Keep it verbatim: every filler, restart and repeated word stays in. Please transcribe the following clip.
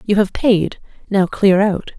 You have paid. Now clear out.